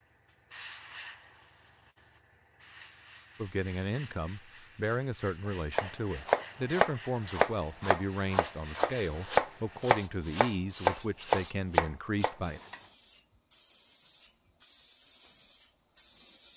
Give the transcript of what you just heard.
of getting an income bearing a certain relation to it. The different forms of wealth may be arranged on the scale according to the ease with which they can be increased by